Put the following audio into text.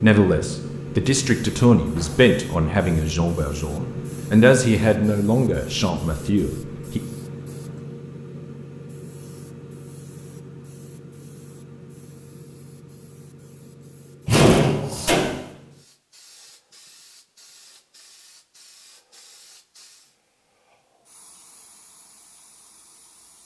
Nevertheless, the district attorney was bent on having a Jean Valjean, and as he had no longer Champmathieu,